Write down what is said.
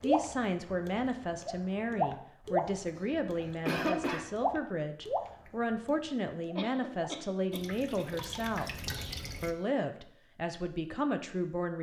These signs were manifest to Mary, were disagreeably manifest to Silverbridge, were unfortunately manifest to Lady Mabel herself, or lived, as would become a true-born